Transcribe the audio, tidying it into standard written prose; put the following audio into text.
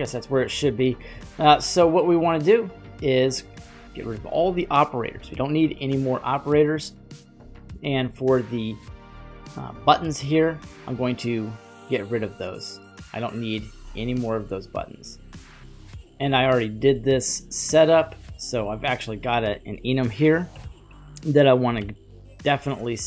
guess that's where it should be. So what we want to do is get rid of all the operators. We don't need any more operators. And for the buttons here, I'm going to get rid of those. I don't need any more of those buttons. And I already did this setup, so I've actually got an enum here that I want to definitely